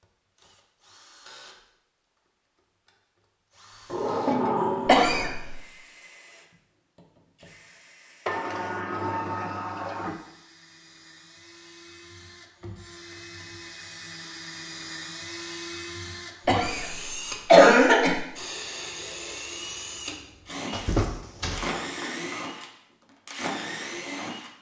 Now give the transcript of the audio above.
(no speech)